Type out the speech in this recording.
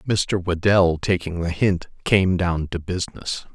Mr. Waddell, taking the hint, came down to business.